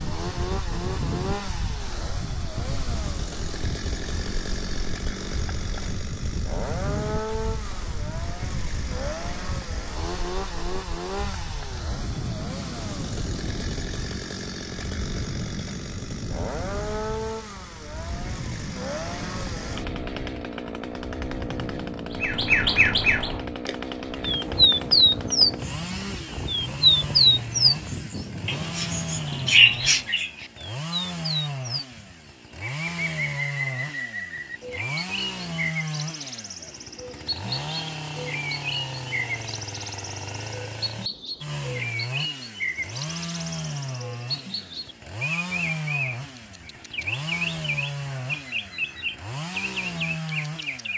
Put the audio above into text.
(no speech)